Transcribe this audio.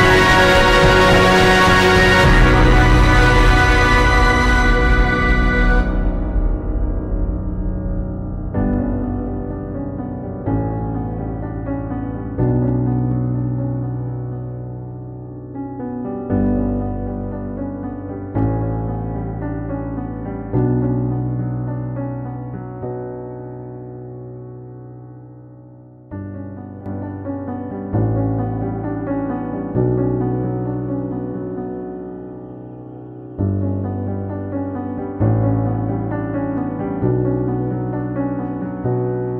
(no speech)